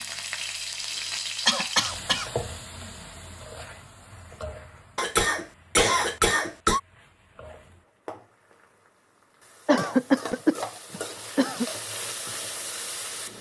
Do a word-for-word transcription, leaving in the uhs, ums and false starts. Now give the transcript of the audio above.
(no speech)